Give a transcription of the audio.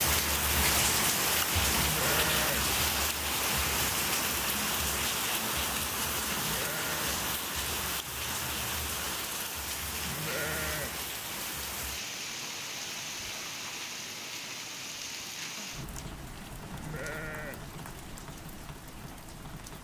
(no speech)